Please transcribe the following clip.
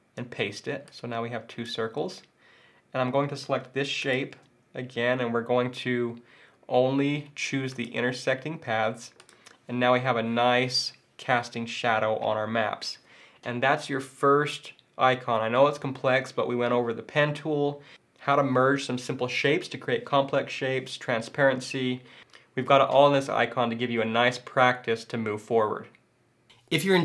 and paste it. So now we have 2 circles. And I'm going to select this shape again, and we're going to only choose the intersecting paths. And now we have a nice casting shadow on our maps. And that's your first icon. I know it's complex, but we went over the pen tool, how to merge some simple shapes to create complex shapes, transparency. We've got it all in this icon to give you a nice practice to move forward. If you're